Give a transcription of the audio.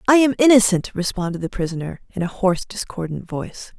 "I am innocent," responded the prisoner in a hoarse, discordant voice.